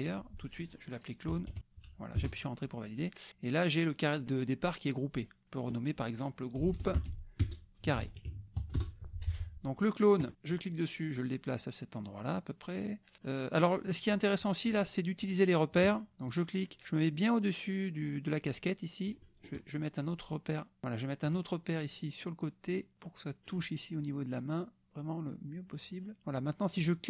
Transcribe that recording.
Tout de suite, je vais l'appeler clone. Voilà, j'appuie sur Entrée pour valider. Et là, j'ai le carré de départ qui est groupé. On peut renommer par exemple groupe carré. Donc le clone, je clique dessus, je le déplace à cet endroit-là à peu près. Alors, ce qui est intéressant aussi là, c'est d'utiliser les repères. Donc je clique, je me mets bien au-dessus de la casquette ici. Je vais mettre un autre repère. Voilà, je vais mettre un autre repère ici sur le côté pour que ça touche ici au niveau de la main, vraiment le mieux possible. Voilà, maintenant si je clique